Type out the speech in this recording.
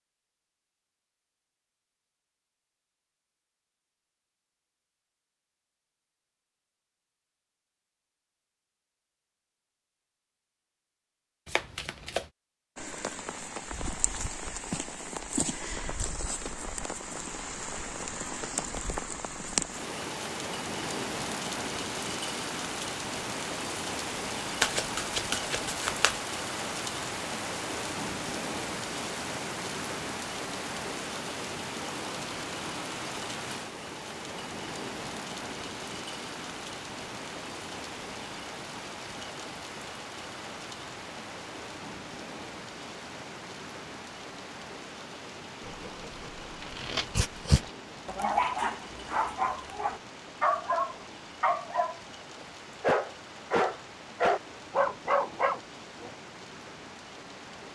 (no speech)